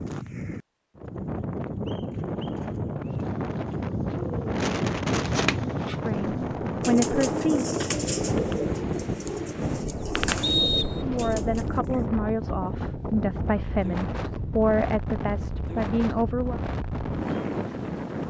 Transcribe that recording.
Spring, when it perceived more than a couple of miles off, death by famine, or at the best by being overwhelmed.